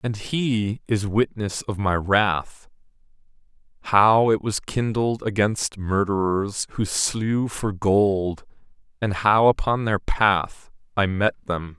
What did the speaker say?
And he is witness of my wrath, how it was kindled against murderers who slew for gold, and how upon their path I met them